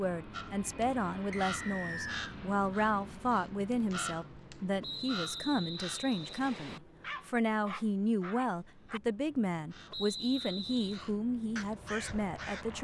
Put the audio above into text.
and sped on with less noise, while Ralph thought within himself that he was come into strange company, for now he knew well that the big man was even he whom he had first met at the church.